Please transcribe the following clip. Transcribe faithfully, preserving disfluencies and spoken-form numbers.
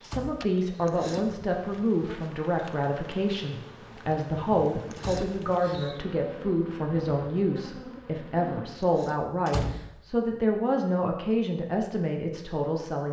Some of these are but one step removed from direct gratification, as the hoe helping the gardener to get food for his own use, if ever sold outright, so that there was no occasion to estimate its total selling